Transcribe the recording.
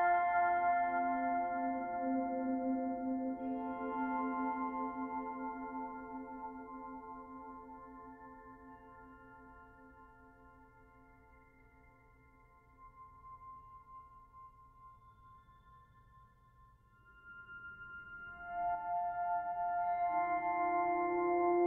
(no speech)